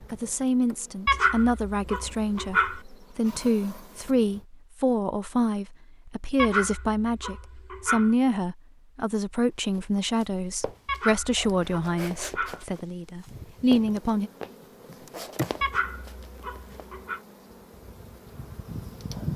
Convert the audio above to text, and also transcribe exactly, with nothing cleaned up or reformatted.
At the same instant, another ragged stranger, then two, three, four or five, appeared as if by magic, some near her, others approaching from the shadows. "Rest assured, Your Highness," said the leader, leaning upon him.